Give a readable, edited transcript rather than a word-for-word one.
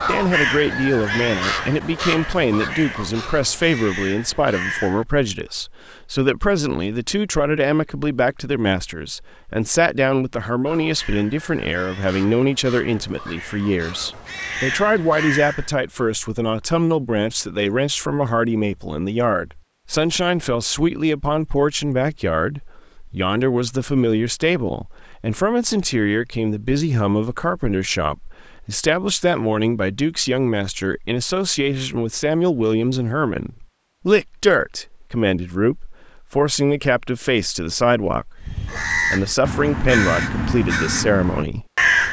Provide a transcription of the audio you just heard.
Dan had a great deal of manner, and it became plain that Duke was impressed favorably in spite of a former prejudice, so that presently the two trotted amicably back to their masters, and sat down with the harmonious but indifferent air of having known each other intimately for years. They tried Whitey's appetite first with an autumnal branch that they wrenched from a hardy maple in the yard. Sunshine fell sweetly upon porch and backyard. Yonder was the familiar stable, and from its interior came the busy hum of a carpenter's shop, established that morning by Duke's young master in association with Samuel Williams and Herman. "Lick dirt," commanded Roop, forcing the captive face to the sidewalk, and the suffering Penrod completed this ceremony.